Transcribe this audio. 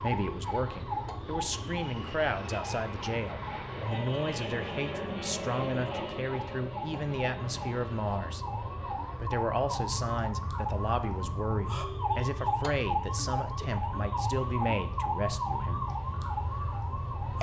Maybe it was working. There were screaming crowds outside the jail, and the noise of their hatred was strong enough to carry through even the atmosphere of Mars. But there were also signs that the lobby was worried, as if afraid that some attempt might still be made to rescue him.